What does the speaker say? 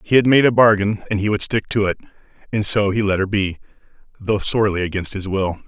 He had made a bargain, and he would stick to it, and so he let her be, though sorely against his will.